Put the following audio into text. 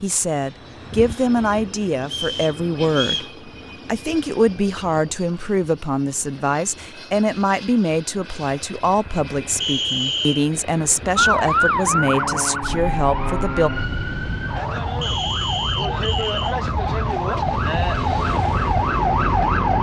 He said, "Give them an idea for every word." I think it would be hard to improve upon this advice, and it might be made to apply to all public speaking meetings, and a special effort was made to secure help for the bill.